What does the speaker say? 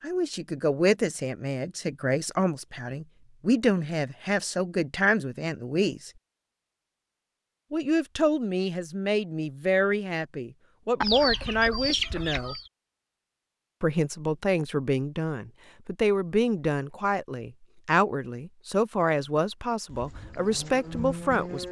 I wish you could go with us, Aunt Madge, said Grace, almost pouting. We don't have half so good times with Aunt Louise. What you have told me has made me very happy. What more can I wish to know? Reprehensible things were being done, but they were being done quietly. Outwardly, so far as was possible, a respectable front was